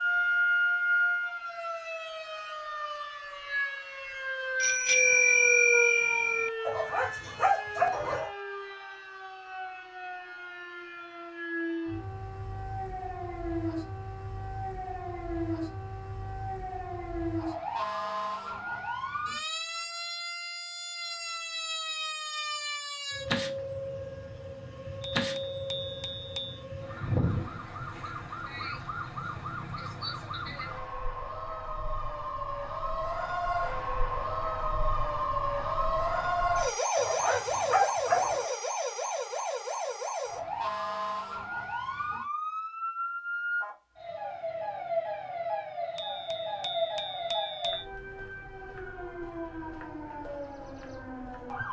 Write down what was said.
(no speech)